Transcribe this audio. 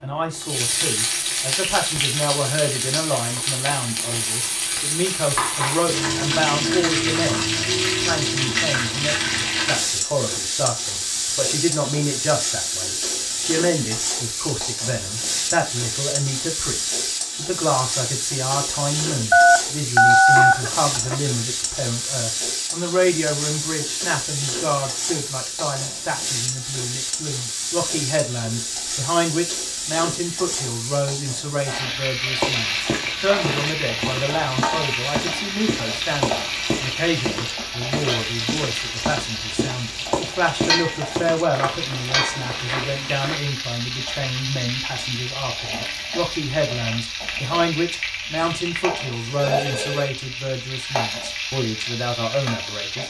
an eyesore too, as the passengers now were herded in a line from the lounge oval, with Miko had roped and bound all of the men, trying to maintain connection. That was horribly startling, but she did not mean it just that way. She amended, with caustic venom, that little Anita Pritch. With the glass I could see our tiny moon, visually seeming to hug the limb of its parent Earth. On the radio room bridge, Snap and his guards stood like silent statues in the blue-lit gloom. Rocky headlands, behind which mountain foothills rose in serrated verdurous mass. Turned on the deck by the lounge oval, I could see Miko standing, and occasionally the roar of his voice at the passengers sounded. He flashed a look of farewell up at me and Snap as he went down the incline with the chained men passengers after him. Rocky headlands, behind which mountain foothills rose in serrated verdurous mass. Voyage without our own apparatus